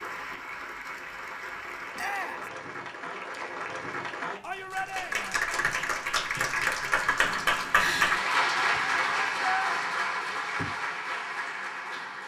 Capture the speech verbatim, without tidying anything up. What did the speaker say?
Are you ready?